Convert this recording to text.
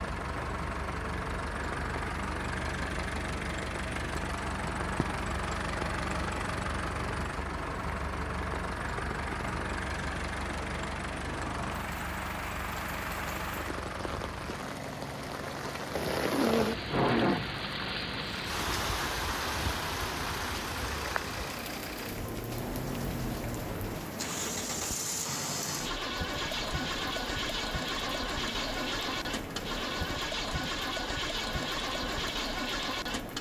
(no speech)